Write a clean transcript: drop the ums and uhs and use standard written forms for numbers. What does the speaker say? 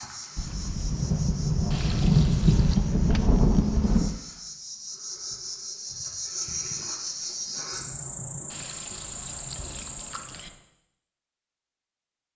(no speech)